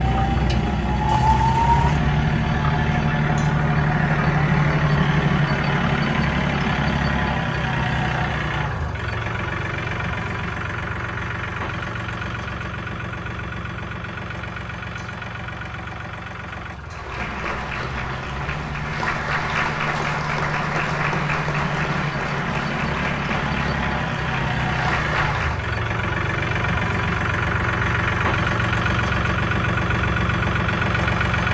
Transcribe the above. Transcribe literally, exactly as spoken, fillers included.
(no speech)